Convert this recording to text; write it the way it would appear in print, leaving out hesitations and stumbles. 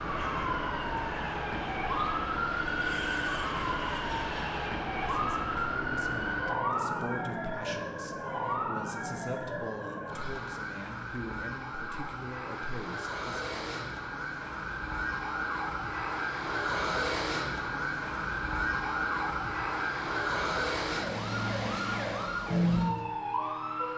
Since a curious mind, the sport of passions was susceptible towards a man who in particular opposed his passion.